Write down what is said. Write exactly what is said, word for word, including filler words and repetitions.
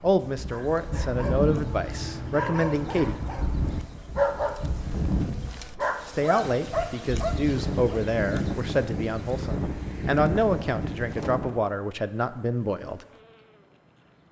Old Mister Worrett sent a note of advice, recommending Katie. Stay out late, because the dews over there were said to be unwholesome, and on no account to drink a drop of water which had not been boiled.